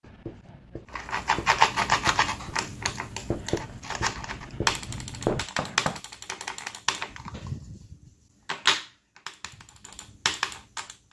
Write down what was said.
(no speech)